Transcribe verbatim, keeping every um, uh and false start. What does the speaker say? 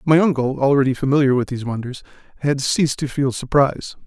My uncle, already familiar with these wonders, had ceased to feel surprise.